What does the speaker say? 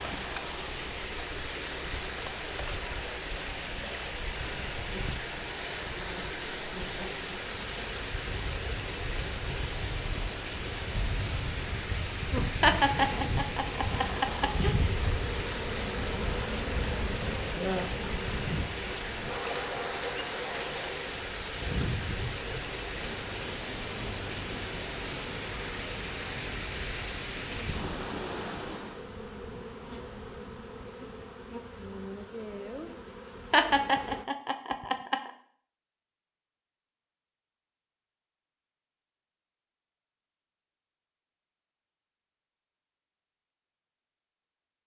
No.